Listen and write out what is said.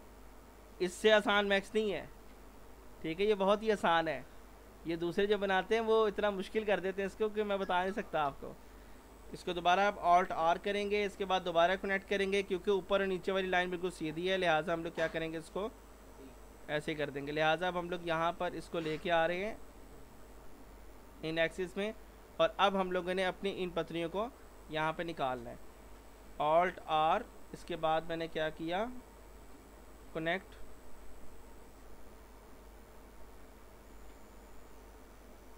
इससे आसान मैथ्स नहीं है, ठीक है, ये बहुत ही आसान है। ये दूसरे जो बनाते हैं वो इतना मुश्किल कर देते हैं इसको कि मैं बता नहीं सकता आपको। इसको दोबारा आप Alt R करेंगे, इसके बाद दोबारा कनेक्ट करेंगे, क्योंकि ऊपर और नीचे वाली लाइन बिल्कुल सीधी है, लिहाजा हम लोग क्या करेंगे, इसको ऐसे कर देंगे। लिहाजा अब हम लोग यहाँ पर इसको लेके आ रहे हैं इन एक्सिस में, और अब हम लोगों ने अपनी इन पत्रियों को यहाँ पे निकालना है। Alt R, इसके बाद मैंने क्या किया, कनेक्ट,